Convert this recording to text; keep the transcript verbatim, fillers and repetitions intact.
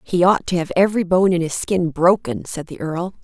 "He ought to have every bone in his skin broken," said the Earl.